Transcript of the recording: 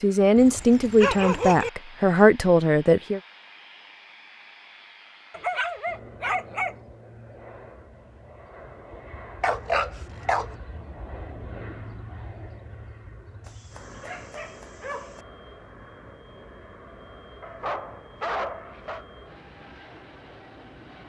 Suzanne instinctively turned back. Her heart told her that here